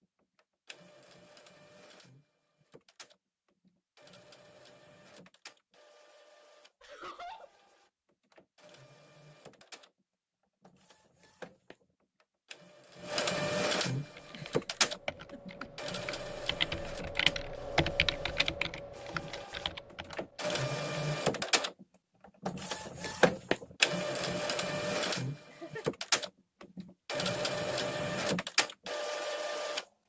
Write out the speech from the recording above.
(no speech)